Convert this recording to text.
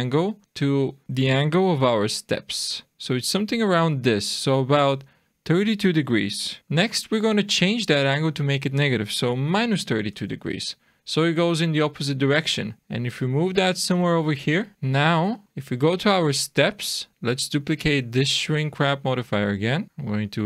angle to the angle of our steps. So it's something around this, so about 32 degrees. Next, we're going to change that angle to make it negative, so minus 32 degrees. So it goes in the opposite direction. And if we move that somewhere over here, now, if we go to our steps, let's duplicate this shrink wrap modifier again. I'm going to